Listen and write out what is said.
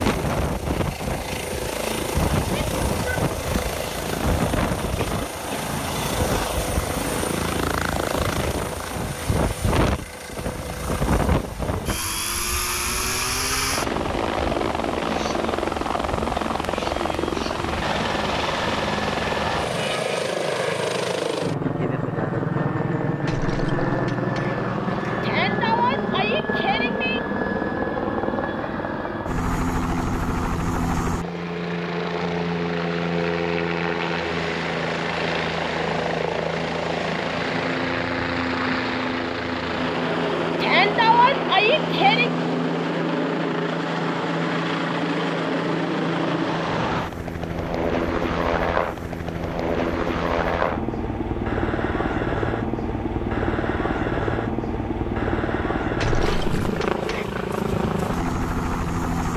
Are you kidding?